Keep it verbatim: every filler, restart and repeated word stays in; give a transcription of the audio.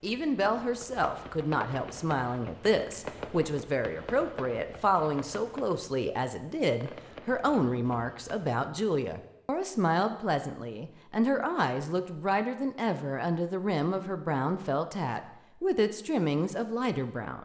Even Belle herself could not help smiling at this, which was very appropriate, following so closely, as it did, her own remarks about Julia. Nora smiled pleasantly, and her eyes looked brighter than ever under the rim of her brown felt hat, with its trimmings of lighter brown.